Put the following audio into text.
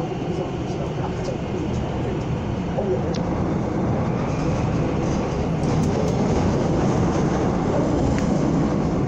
(no speech)